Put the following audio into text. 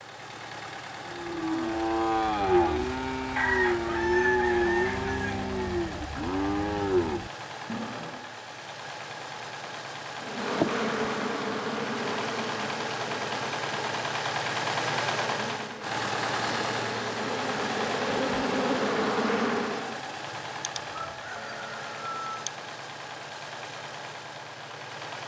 (no speech)